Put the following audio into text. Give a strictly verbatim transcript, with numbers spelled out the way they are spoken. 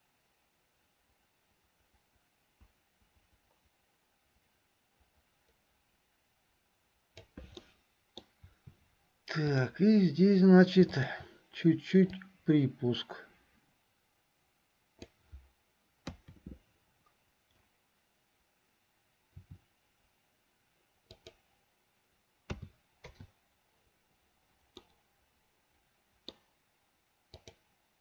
Так, и здесь, значит, чуть-чуть припуск.